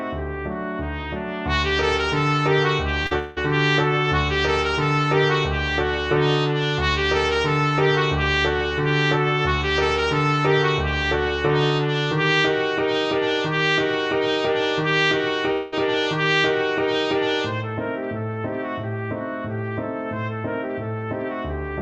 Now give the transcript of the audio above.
(no speech)